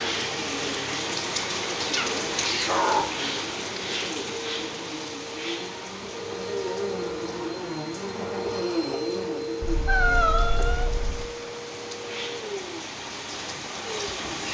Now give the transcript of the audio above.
(no speech)